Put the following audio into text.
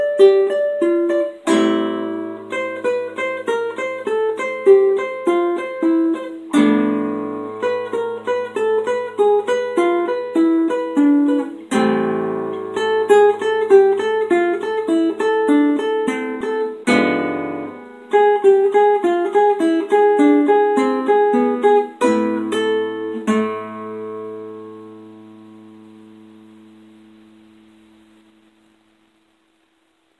(no speech)